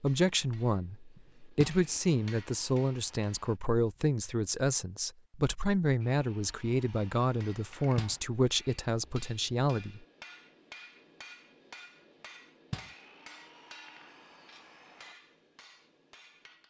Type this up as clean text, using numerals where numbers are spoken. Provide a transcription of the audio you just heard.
Objection 1: It would seem that the soul understands corporeal things through its essence. But primary matter was created by God under the forms to which it has potentiality.